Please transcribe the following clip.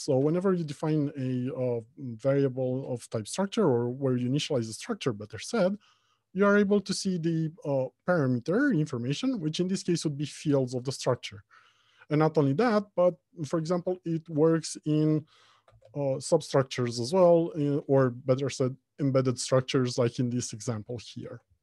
So whenever you define a variable of type structure, or where you initialize the structure, better said, you are able to see the parameter information, which in this case would be fields of the structure. And not only that, but for example, it works in substructures as well, or better said, embedded structures like in this example here.